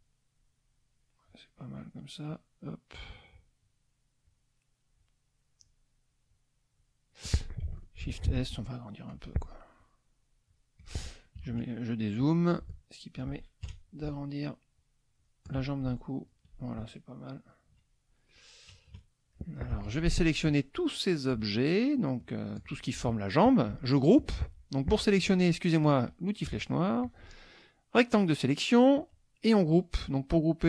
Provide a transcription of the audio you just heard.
C'est pas mal comme ça. Hop. Shift S, on va agrandir un peu, quoi. Je dézoome, ce qui permet d'agrandir la jambe d'un coup. Voilà, c'est pas mal. Alors, je vais sélectionner tous ces objets, donc tout ce qui forme la jambe. Je groupe. Donc pour sélectionner, excusez-moi, l'outil flèche noire. Rectangle de sélection. Et on groupe. Donc pour grouper,